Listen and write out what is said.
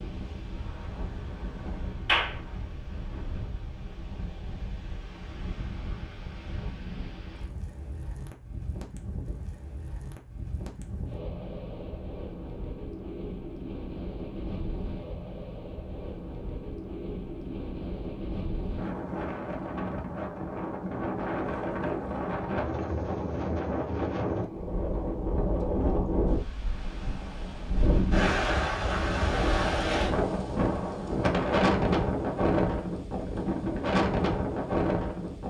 (no speech)